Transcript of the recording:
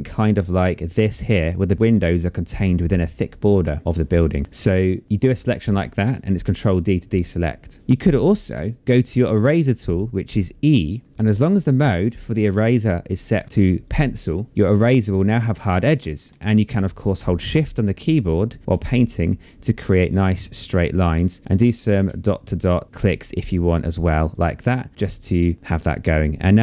kind of like this here, where the windows are contained within a thick border of the building. So you do a selection like that, and it's Control-D to deselect. You could also go to your eraser tool, which is E, and as long as the mode for the eraser is set to pencil, your eraser will now have hard edges. And you can of course hold Shift on the keyboard while painting to create nice straight lines, and do some dot to dot clicks if you want as well, like that, just to have that going. And now